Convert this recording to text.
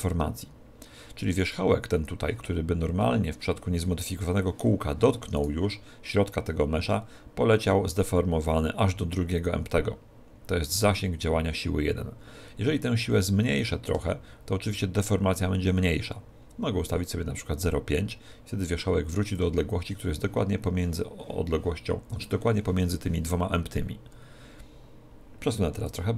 formacji. Czyli wierzchołek ten tutaj, który by normalnie w przypadku niezmodyfikowanego kółka dotknął już środka tego mesza, poleciał zdeformowany aż do drugiego emptego. To jest zasięg działania siły 1. Jeżeli tę siłę zmniejszę trochę, to oczywiście deformacja będzie mniejsza. Mogę ustawić sobie na przykład 0,5, wtedy wierzchołek wróci do odległości, która jest dokładnie pomiędzy odległością, dokładnie pomiędzy tymi dwoma emptymi. Przesunę teraz trochę